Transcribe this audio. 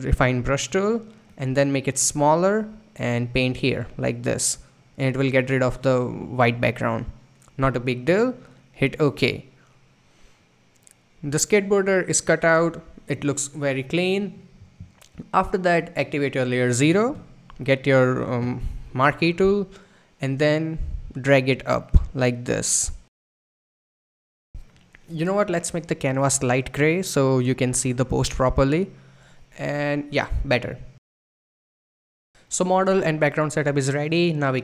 refine brush tool and then make it smaller and paint here like this, and it will get rid of the white background. Not a big deal. Hit OK. The skateboarder is cut out. It looks very clean. After that, activate your layer 0, get your marquee tool and then drag it up like this. You know what, let's make the canvas light gray so you can see the post properly, and yeah, better. So model and background setup is ready. Now we